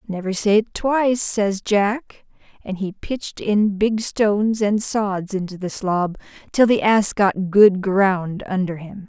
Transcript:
"Never say it twice," says Jack, and he pitched in big stones and sods into the slob till the ass got good ground under him.